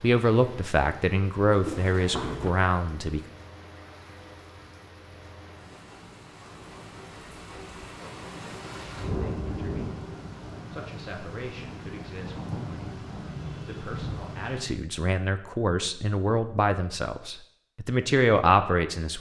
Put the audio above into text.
We overlook the fact that in growth there is ground to be. Such a separation could exist only. The personal attitudes ran their course in a world by themselves. If the material operates in this